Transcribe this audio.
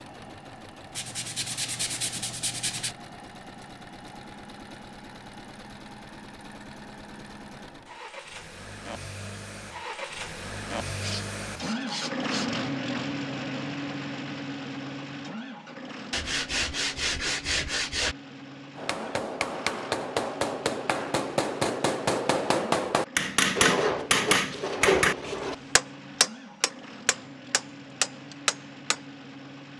(no speech)